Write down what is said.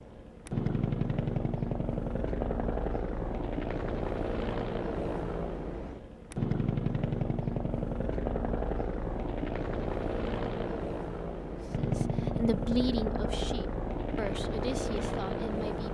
And the bleeding of sheep. First, Odysseus thought it might be